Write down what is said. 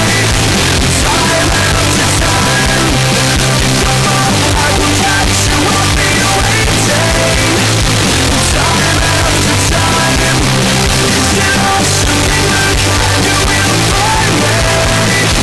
(no speech)